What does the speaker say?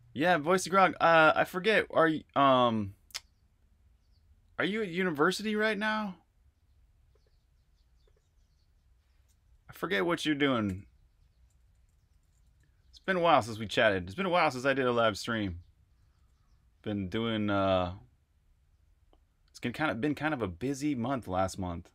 Yeah, Voice of Grog. I forget. Are you at university right now? I forget what you're doing. It's been a while since we chatted. It's been a while since I did a live stream. Been doing. It's been kind of a busy month last month.